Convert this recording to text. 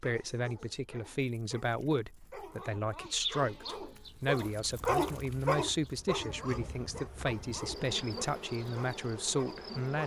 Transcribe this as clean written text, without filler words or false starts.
spirits have any particular feelings about wood, that they like it stroked. Nobody, I suppose, not even the most superstitious, really thinks that fate is especially touchy in the matter of salt and ladder.